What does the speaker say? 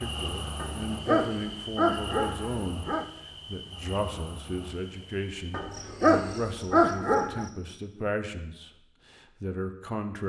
embodied form of his own, that jostles his education and wrestles with the tempest of passions that are contrary